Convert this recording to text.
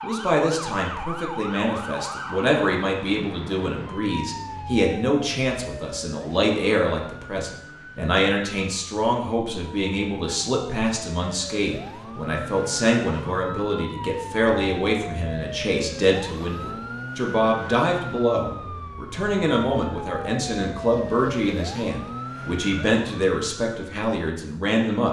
It was by this time perfectly manifest that whatever he might be able to do in a breeze, he had no chance with us in a light air like the present, and I entertained strong hopes of being able to slip past him unscathed when I felt sanguine of our ability to get fairly away from him in a chase dead to windward. Mr. Bob dived below, returning in a moment with our ensign and club burgee in his hand, which he bent to their respective halyards and ran them up